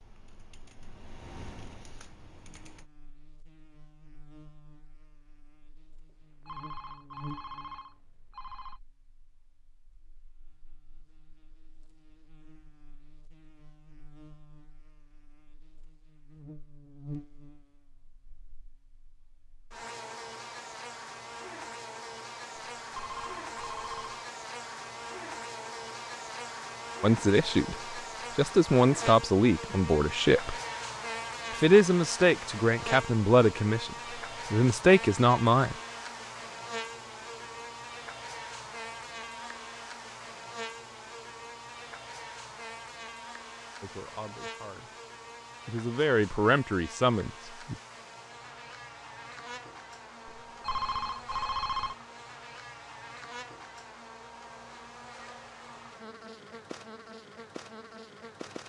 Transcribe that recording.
Once it issued, just as one stops a leak on board a ship. If it is a mistake to grant Captain Blood a commission, the mistake is not mine. Those were oddly hard. It is a very peremptory summons.